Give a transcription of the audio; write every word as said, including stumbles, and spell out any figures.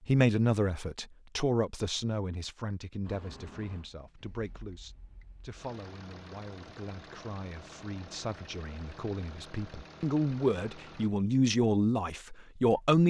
He made another effort, tore up the snow in his frantic endeavors to free himself, to break loose, to follow in the wild, glad cry of freed savagery and the calling of his people. Single word, you will use your life. Your only